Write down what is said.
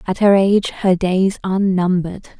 At her age, her days are numbered.